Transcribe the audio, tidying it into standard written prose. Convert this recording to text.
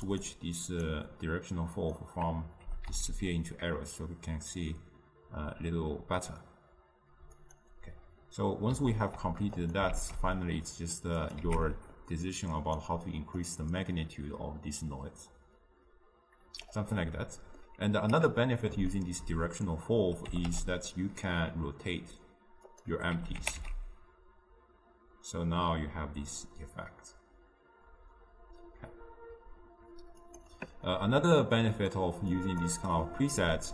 switch this directional fold from the sphere into arrows so we can see a little better. Okay, so once we have completed that, finally it's just your decision about how to increase the magnitude of this noise, something like that. And another benefit using this directional fold is that you can rotate your empties. So now you have this effect. Okay. Another benefit of using this kind of presets